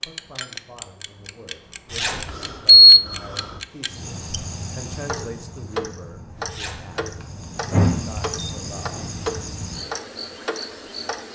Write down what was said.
First find the bottom of the word and translates the weaver into